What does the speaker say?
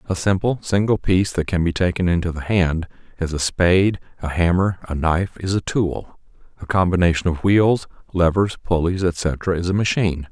A simple, single piece that can be taken into the hand is a spade, a hammer, a knife is a tool. A combination of wheels, levers, pulleys, etc. is a machine.